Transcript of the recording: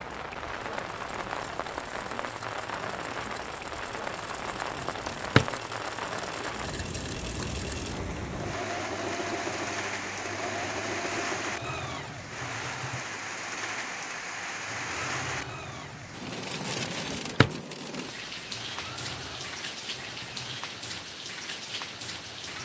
(no speech)